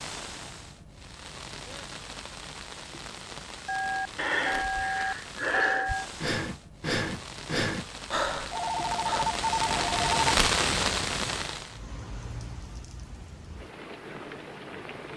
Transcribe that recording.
(no speech)